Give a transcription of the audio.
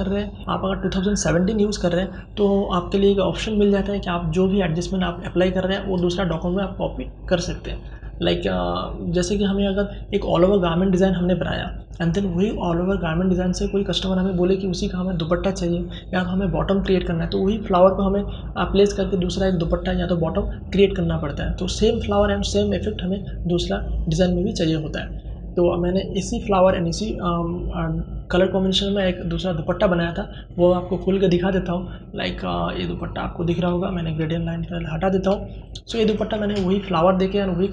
कर रहे हैं, आप अगर 2017 यूज़ कर रहे हैं तो आपके लिए एक ऑप्शन मिल जाता है कि आप जो भी एडजस्टमेंट आप अप्लाई कर रहे हैं वो दूसरा डॉक्यूमेंट आप कॉपी कर सकते हैं। लाइक जैसे कि हमें अगर एक ऑल ओवर गारमेंट डिज़ाइन हमने बनाया एंड देन वही ऑल ओवर गारमेंट डिज़ाइन से कोई कस्टमर हमें बोले कि उसी का हमें दुपट्टा चाहिए या हमें बॉटम क्रिएट करना है, तो वही फ्लावर को हमें प्लेस करके दूसरा एक दुपट्टा या तो बॉटम क्रिएट करना पड़ता है। तो same flower and same effect हमें दूसरा डिज़ाइन में भी चाहिए होता है। तो मैंने इसी फ्लावर एंड इसी कलर कॉम्बिनेशन में एक दूसरा दुपट्टा बनाया था, वो आपको खोल के दिखा देता हूँ। लाइक ये दुपट्टा आपको दिख रहा होगा, मैंने ग्रेडियंट लाइन हटा देता हूँ। सो ये दुपट्टा मैंने वही फ्लावर देके और वही